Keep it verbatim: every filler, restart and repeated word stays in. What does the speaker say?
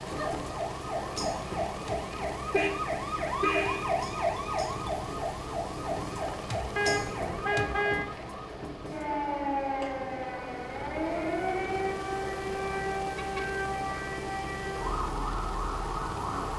(no speech)